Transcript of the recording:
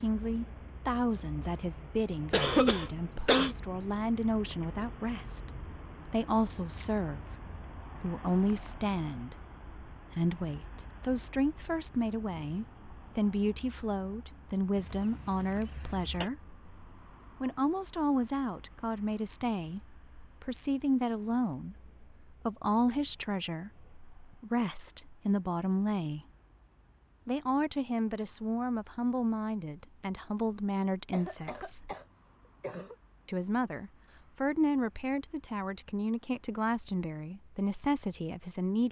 mockingly. Thousands at his bidding speed and post o'er land and ocean without rest. They also serve, who only stand and wait. Though strength first made a way, then beauty flowed, then wisdom, honor, pleasure. When almost all was out, God made a stay, perceiving that alone, of all his treasure, rest in the bottom lay. They are to him but a swarm of humble-minded and humble-mannered insects. To his mother, Ferdinand repaired to the Tower to communicate to Glastonbury the necessity of his immediate